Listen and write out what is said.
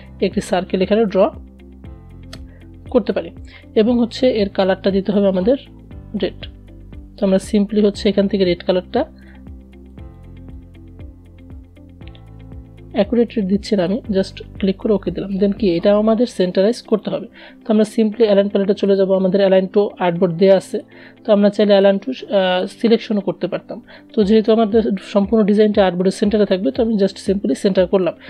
একটি সার্কেল এখানে ড্র করতে পারি এবং হচ্ছে এর কালারটা দিতে হবে আমাদের রেড। তো আমরা সিম্পলি হচ্ছে এখান থেকে রেড কালারটা অ্যাকুরেট রেড দিচ্ছি না, আমি জাস্ট ক্লিক করে ওকে দিলাম। দেন কি এটা আমাদের সেন্টারাইজ করতে হবে। তো আমরা সিম্পলি অ্যালাইন প্যালেটে চলে যাব, আমাদের অ্যালাইন টু আর্টবোর্ড দেওয়া আছে। তো আমরা চাইলে অ্যালাইন টু সিলেকশনও করতে পারতাম। তো যেহেতু আমাদের সম্পূর্ণ ডিজাইনটা আর্টবোর্ডের সেন্টারে থাকবে, তো আমি জাস্ট সিম্পলি সেন্টার করলাম।